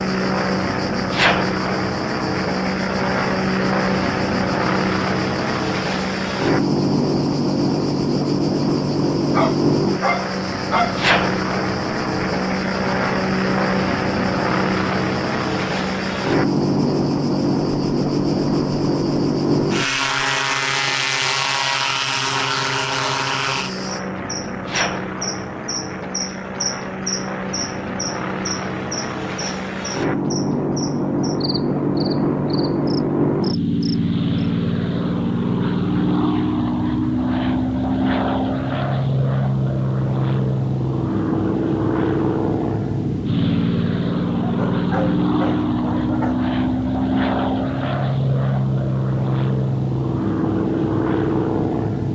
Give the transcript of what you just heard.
(no speech)